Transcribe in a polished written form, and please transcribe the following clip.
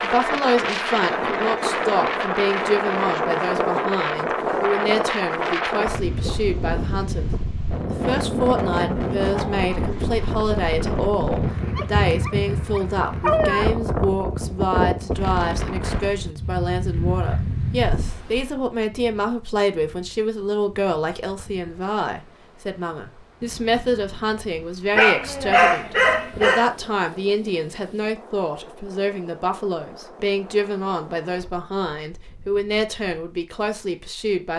Buffaloes in front could not stop from being driven on by those behind, who in their turn would be closely pursued by the hunters. The first fortnight was made a complete holiday to all, the days being filled up with games, walks, rides, drives, and excursions by land and water. Yes, these are what my dear mother played with when she was a little girl like Elsie and Vi, said Mama. This method of hunting was very extravagant, but at that time the Indians had no thought of preserving the buffaloes, being driven on by those behind, who in their turn would be closely pursued by